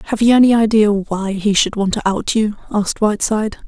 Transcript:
"Have you any idea why he should want to out you?" asked Whiteside.